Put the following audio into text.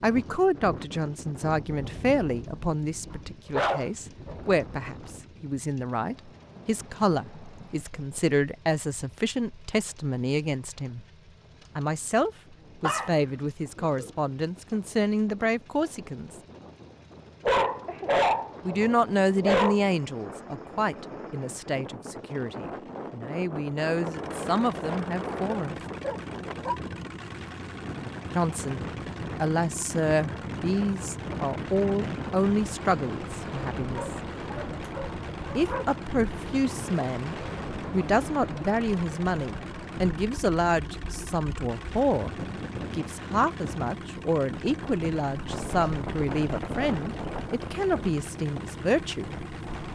I record Dr. Johnson's argument fairly upon this particular case, where perhaps he was in the right. His colour is considered as a sufficient testimony against him. I myself was favoured with his correspondence concerning the brave Corsicans. We do not know that even the angels are quite in a state of security. Nay, we know that some of them have fallen. Johnson, alas, sir, these are all only struggles for happiness. If a profuse man who does not value his money and gives a large sum to a poor, gives half as much or an equally large sum to relieve a friend, it cannot be esteemed as virtue.